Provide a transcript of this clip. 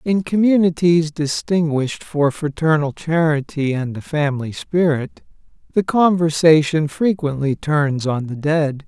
In communities distinguished for fraternal charity and the family spirit, the conversation frequently turns on the dead,